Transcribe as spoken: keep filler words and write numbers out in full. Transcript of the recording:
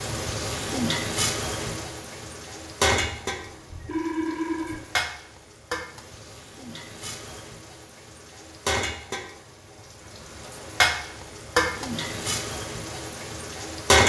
(no speech)